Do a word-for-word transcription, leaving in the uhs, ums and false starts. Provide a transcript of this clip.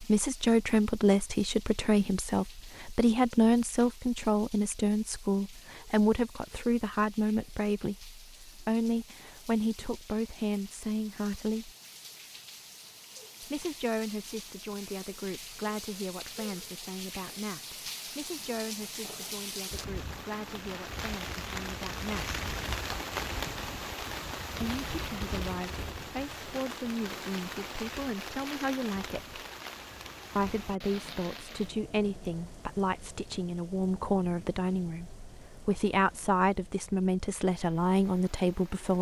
Missus Joe trembled lest he should betray himself, but he had known self-control in a stern school, and would have got through the hard moment bravely. Only when he took both hands, saying heartily, Missus Joe and her sister joined the other group, glad to hear what Franz was saying about Nat. Missus Joe and her sister joined the other group, glad to hear what Franz was saying about Nat. A new teacher has arrived. Face towards the music rooms with people and tell me how you like it. Frightened by these thoughts to do anything but light stitching in a warm corner of the dining room, with the outside of this momentous letter lying on the table before